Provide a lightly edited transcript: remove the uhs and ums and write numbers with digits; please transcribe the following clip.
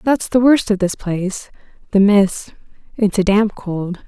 That's the worst of this place. The mist. It's a damp cold.